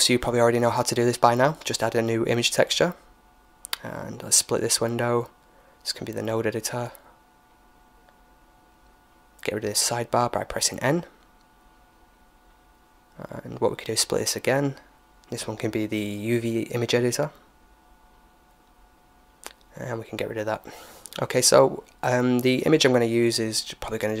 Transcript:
So you probably already know how to do this by now. Just add a new image texture, and let's split this window. This can be the node editor. Get rid of this sidebar by pressing N. And what we can do is split this again. This one can be the UV image editor, and we can get rid of that. Okay, so the image I'm going to use is probably going to